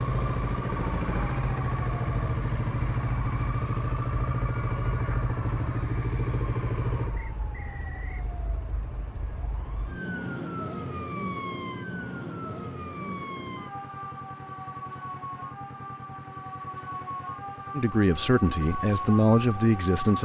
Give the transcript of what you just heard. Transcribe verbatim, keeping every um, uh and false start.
Degree of certainty as the knowledge of the existence